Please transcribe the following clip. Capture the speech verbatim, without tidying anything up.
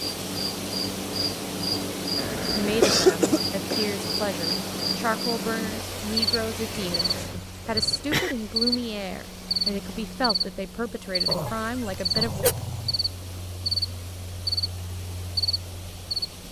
Made of them appears pleasure. Charcoal burners, Negroes or demons, had a stupid and gloomy air, and it could be felt that they perpetrated a crime like a bit of...